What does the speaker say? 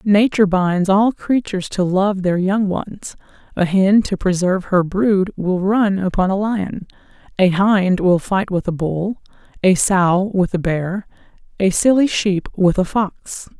Nature binds all creatures to love their young ones. A hen, to preserve her brood, will run upon a lion. A hind will fight with a bull, a sow with a bear, a silly sheep with a fox.